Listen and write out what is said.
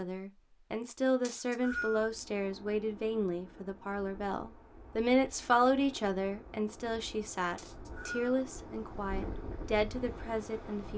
and still the servant below stairs waited vainly for the parlor bell. The minutes followed each other, and still she sat, tearless and quiet, dead to the present and the future.